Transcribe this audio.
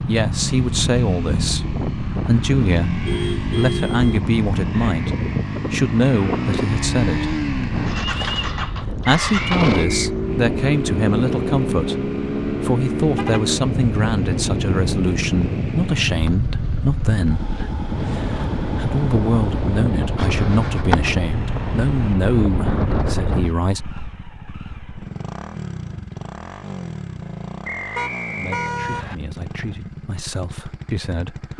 Yes, he would say all this, and Julia, let her anger be what it might, should know that he had said it. As he planned this, there came to him a little comfort, for he thought there was something grand in such a resolution. Not ashamed, not then. Had all the world known it, I should not have been ashamed. No, no, said he, rising. Treat me as I treated myself, she said.